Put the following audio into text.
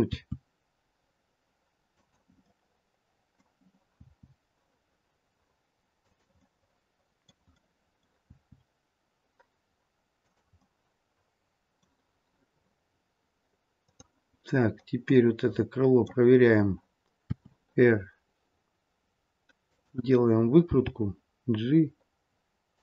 Gut. Так, теперь вот это крыло проверяем. R. Делаем выкрутку. G.